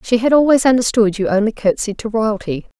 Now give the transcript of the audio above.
She had always understood you only curtsied to royalty.